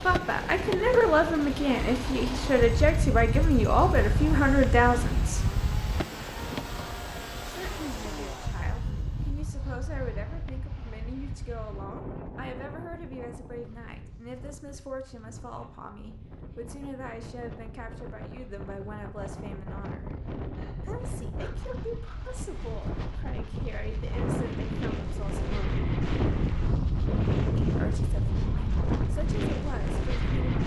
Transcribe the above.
Fuck that. I can never love him again if he should eject you by giving you all but a few $100,000s. Certainly, my dear child. Can you suppose I would ever think of permitting you to go alone? I have ever heard of you as a brave knight, and if this misfortune must fall upon me, would sooner that I should have been captured by you than by one of less fame and honor. Elsie, it can't be possible, cried Carrie, the innocent they found themselves alone. Archie said, such as it was,